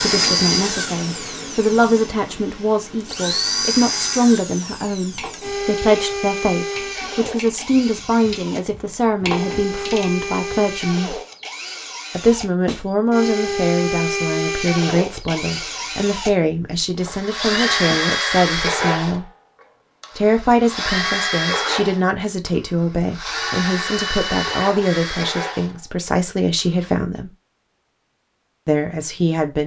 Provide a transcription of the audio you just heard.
but this was not necessary, for the lover's attachment was equal, if not stronger than her own. They pledged their faith, which was esteemed as binding as if the ceremony had been performed by a clergyman. At this moment Florimond and the fairy Douceline appeared in great splendour, and the fairy, as she descended from her chariot, said with a smile, Terrified as the princess was, she did not hesitate to obey, and hastened to put back all the other precious things precisely as she had found them, there as he had been